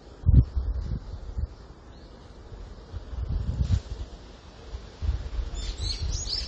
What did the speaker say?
(no speech)